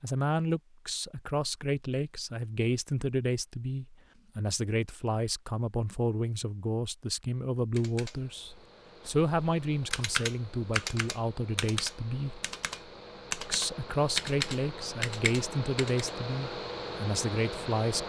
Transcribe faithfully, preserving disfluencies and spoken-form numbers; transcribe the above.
As a man looks across great lakes, I have gazed into the days to be, and as the great flies come upon four wings of ghost to skim over blue waters, so have my dreams come sailing two by two out of the days to be. Across great lakes I have gazed into the days to be, and as the great flies